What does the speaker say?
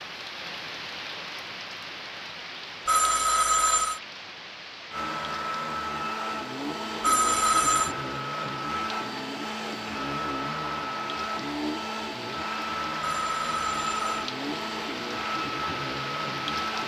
(no speech)